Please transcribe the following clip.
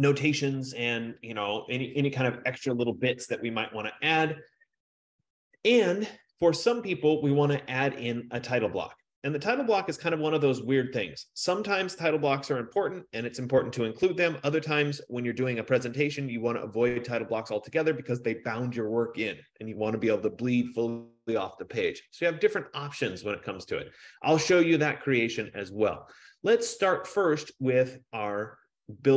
notations and, you know, any kind of extra little bits that we might want to add. And for some people, we want to add in a title block. And the title block is kind of one of those weird things. Sometimes title blocks are important and it's important to include them. Other times when you're doing a presentation, you want to avoid title blocks altogether because they bound your work in and you want to be able to bleed fully off the page. So you have different options when it comes to it. I'll show you that creation as well. Let's start first with our build